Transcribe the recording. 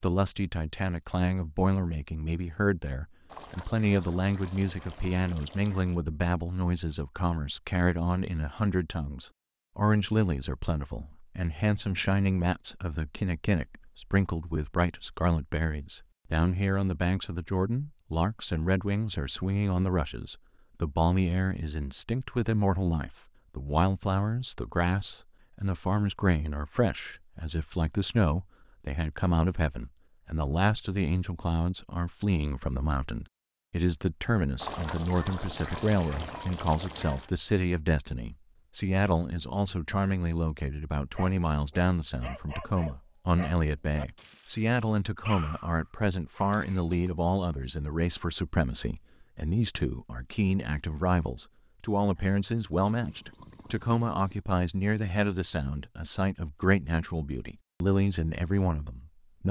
The lusty titanic clang of boiler-making may be heard there, and plenty of the languid music of pianos mingling with the babble noises of commerce carried on in 100 tongues. Orange lilies are plentiful, and handsome shining mats of the kinnikinick sprinkled with bright scarlet berries. Down here on the banks of the Jordan, larks and redwings are swinging on the rushes. The balmy air is instinct with immortal life. The wildflowers, the grass, and the farmer's grain are fresh, as if, like the snow, they had come out of heaven, and the last of the angel clouds are fleeing from the mountain. It is the terminus of the Northern Pacific Railroad and calls itself the City of Destiny. Seattle is also charmingly located about 20 miles down the sound from Tacoma, on Elliott Bay. Seattle and Tacoma are at present far in the lead of all others in the race for supremacy, and these two are keen, active rivals, to all appearances well matched. Tacoma occupies near the head of the sound a site of great natural beauty, lilies in every one of them.